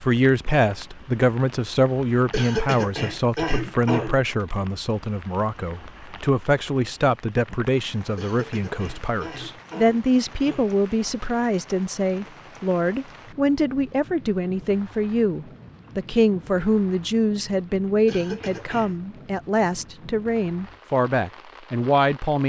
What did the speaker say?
For years past, the governments of several European powers have sought to put friendly pressure upon the Sultan of Morocco to effectually stop the depredations of the Riffian coast pirates. Then these people will be surprised and say, "Lord, when did we ever do anything for you?" The king for whom the Jews had been waiting had come, at last, to reign. Far back and wide, palmy